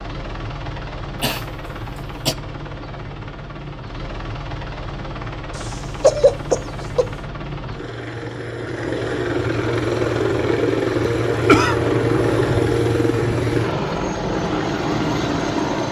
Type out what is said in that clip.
(no speech)